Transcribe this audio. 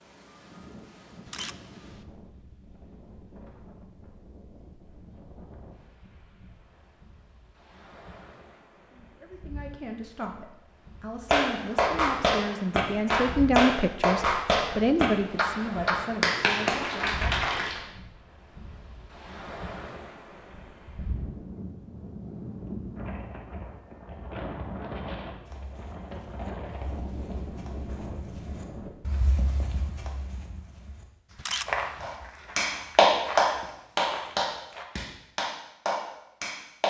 Everything I can to stop it. Allison went whistling upstairs and began taking down the pictures, but anybody could see by the set of the